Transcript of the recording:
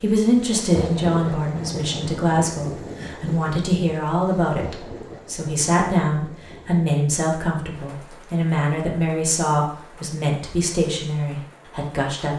He was interested in John Barton's mission to Glasgow and wanted to hear all about it, so he sat down and made himself comfortable in a manner that Mary saw was meant to be stationary, had gushed up